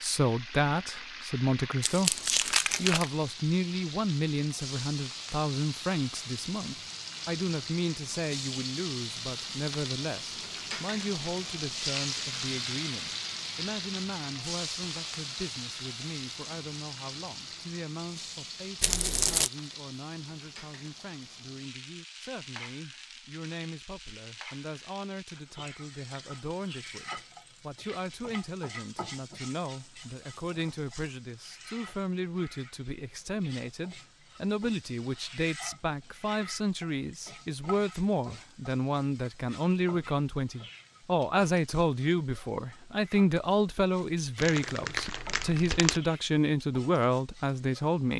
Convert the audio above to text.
So that, said Monte Cristo, you have lost nearly 1,700,000 francs this month. I do not mean to say you will lose, but nevertheless, mind you hold to the terms of the agreement. Imagine a man who has transacted business with me for I don't know how long, to the amount of 800,000 or 900,000 francs during the year. Certainly, your name is popular, and does honor to the title they have adorned it with. But you are too intelligent not to know that according to a prejudice too firmly rooted to be exterminated, a nobility which dates back 5 centuries is worth more than one that can only reckon 20. Oh, as I told you before, I think the old fellow is very close to his introduction into the world, as they told me.